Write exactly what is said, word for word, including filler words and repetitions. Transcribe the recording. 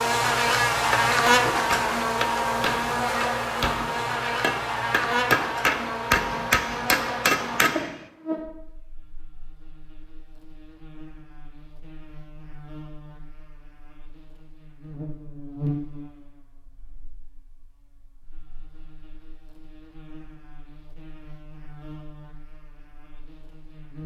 (no speech)